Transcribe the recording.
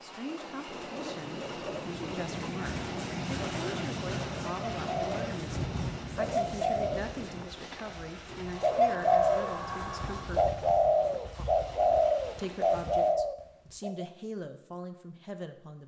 Strange competition, you just remarked. His attention was all about the organism. I can contribute nothing to his recovery, and I fear as little to his comfort. Sacred objects. It seemed a halo falling from heaven upon the